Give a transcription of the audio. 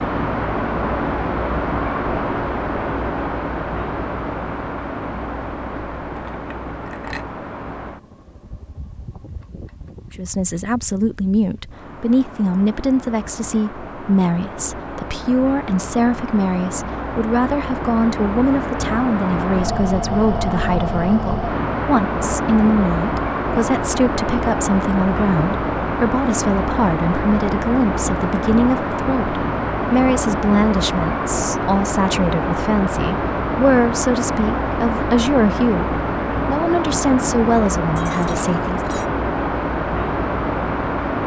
Consciousness is absolutely mute. Beneath the omnipotence of ecstasy, Marius, the pure and seraphic Marius, would rather have gone to a woman of the town than have raised Cosette's robe to the height of her ankle. Once, in the moonlight, Cosette stooped to pick up something on the ground. Her bodice fell apart and permitted a glimpse of the beginning of her throat. Marius's blandishments, all saturated with fancy, were, so to speak, of azure hue. No one understands so well as a woman how to say things.